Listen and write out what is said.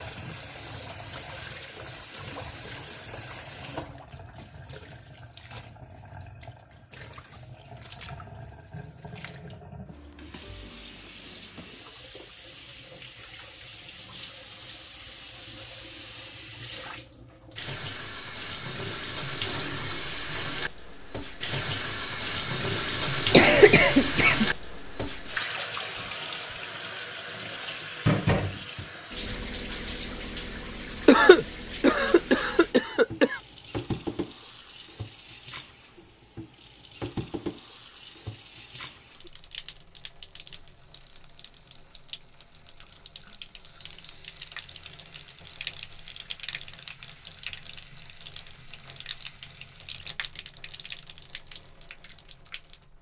(no speech)